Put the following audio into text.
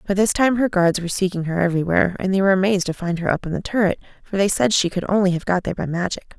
But this time her guards were seeking her everywhere, and they were amazed to find her up in the turret, for they said she could only have got there by magic.